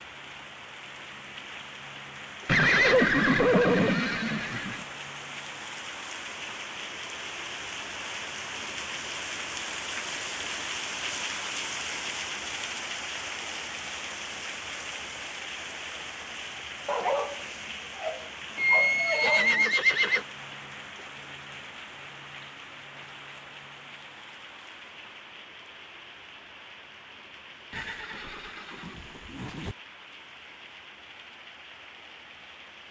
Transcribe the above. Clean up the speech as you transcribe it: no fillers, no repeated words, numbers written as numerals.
(no speech)